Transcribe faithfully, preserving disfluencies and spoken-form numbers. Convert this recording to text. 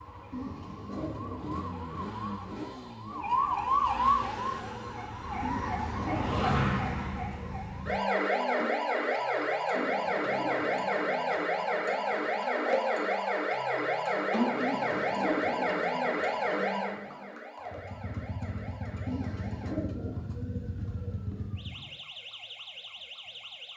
(no speech)